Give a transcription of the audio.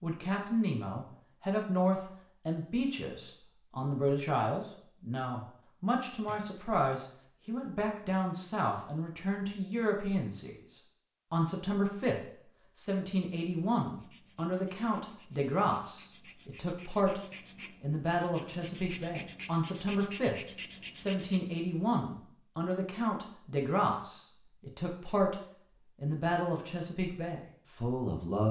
Would Captain Nemo head up north and beach us on the British Isles? No. Much to my surprise, he went back down south and returned to European seas. On September 5th, 1781, under the Count de Grasse, it took part in the Battle of Chesapeake Bay. On September 5th, 1781, under the Count de Grasse, it took part in the Battle of Chesapeake Bay. Full of love.